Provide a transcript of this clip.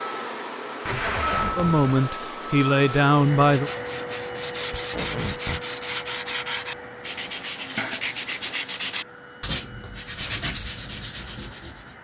A moment he lay down by the